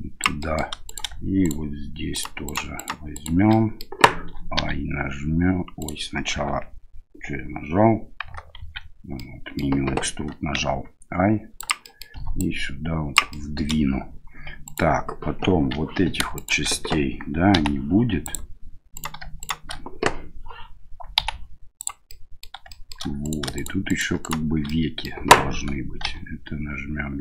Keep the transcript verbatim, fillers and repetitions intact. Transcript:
туда. И вот здесь тоже возьмем. А и нажмем. Ой, сначала что я нажал? Вот, Mimio Extrude нажал. Ай. И сюда вот вдвину. Так, потом вот этих вот частей, да, не будет. Вот, и тут еще как бы веки должны быть. Это нажмем